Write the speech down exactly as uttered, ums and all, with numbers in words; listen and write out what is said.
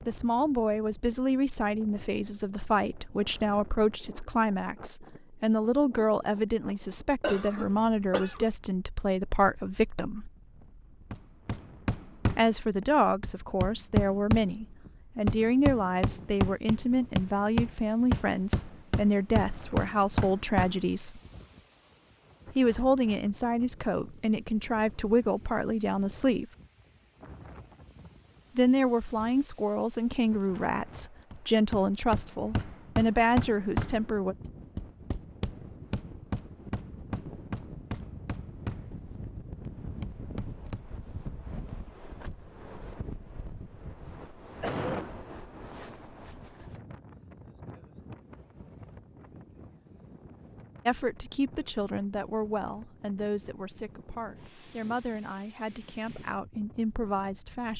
The small boy was busily reciting the phases of the fight, which now approached its climax, and the little girl evidently suspected that her monitor was destined to play the part of victim. As for the dogs, of course, there were many, and during their lives they were intimate and valued family friends, and their deaths were household tragedies. He was holding it inside his coat, and it contrived to wiggle partly down the sleeve. Then there were flying squirrels and kangaroo rats, gentle and trustful, and a badger whose temper was effort to keep the children that were well and those that were sick apart. Their mother and I had to camp out in improvised fashion.